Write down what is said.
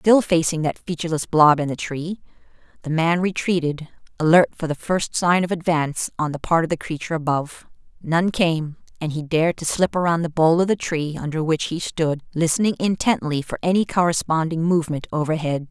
Still facing that featureless blob in the tree, the man retreated, alert for the first sign of advance on the part of the creature above. None came, and he dared to slip around the bole of the tree under which he stood, listening intently for any corresponding movement overhead.